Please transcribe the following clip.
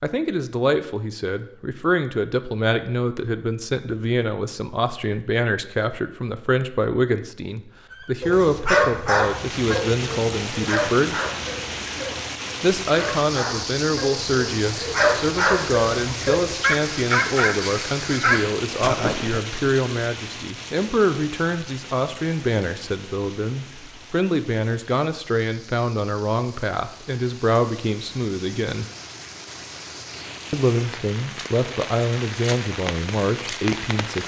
"I think it is delightful," he said, referring to a diplomatic note that had been sent to Vienna with some Austrian banners captured from the French by Wittgenstein, the hero of Petropavl as he was then called in Petersburg. "This icon of the venerable Sergius, servant of God and zealous champion of old of our country's weal, is offered to your Imperial Majesty." "The Emperor returns these Austrian banners," said Bilíbin. "Friendly banners gone astray and found on a wrong path," and his brow became smooth again. Livingstone left the island of Zanzibar in March 1860.